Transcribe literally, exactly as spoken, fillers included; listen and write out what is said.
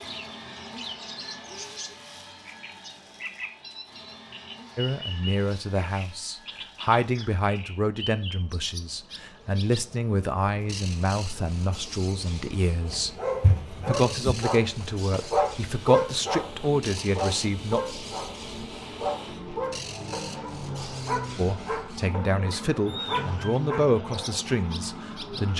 Nearer and nearer to the house, hiding behind rhododendron bushes and listening with eyes and mouth and nostrils and ears. He forgot his obligation to work. He forgot the strict orders he had received not for, taken down his fiddle and drawn the bow across the strings. The